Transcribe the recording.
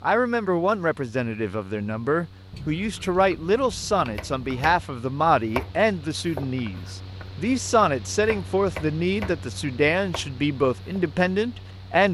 I remember one representative of their number who used to write little sonnets on behalf of the Mahdi and the Sudanese. These sonnets setting forth the need that the Sudan should be both independent